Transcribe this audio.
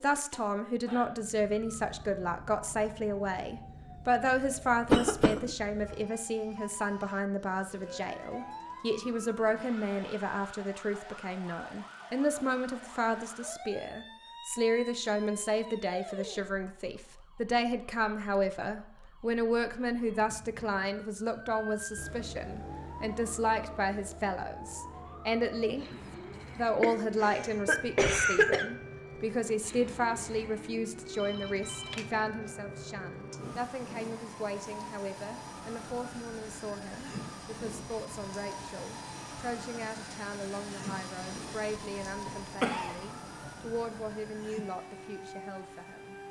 Thus Tom, who did not deserve any such good luck, got safely away. But though his father was spared the shame of ever seeing his son behind the bars of a jail, yet he was a broken man ever after the truth became known. In this moment of the father's despair, Sleary the showman saved the day for the shivering thief. The day had come, however, when a workman who thus declined was looked on with suspicion and disliked by his fellows, and at length, though all had liked and respected Stephen, because he steadfastly refused to join the rest, he found himself shunned. Nothing came of his waiting, however, and the fourth morning saw him, with his thoughts on Rachel, trudging out of town along the high road, bravely and uncomplainingly, toward whatever new lot the future held for him.